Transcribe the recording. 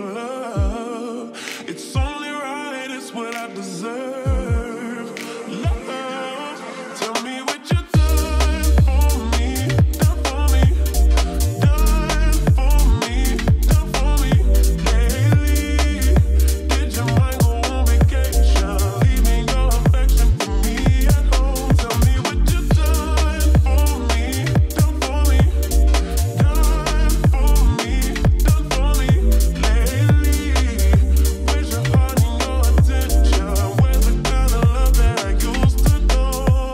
love. It's only right, it's what I deserve. Love, tell me what you done for me, done for me, done for me, done for me lately. Get your mind go on vacation, leaving your affection for me at home. Tell me what you done for me, done for me, done for me, done for me lately. Where's your heart and your attention? Where's the kind of love that I used to know?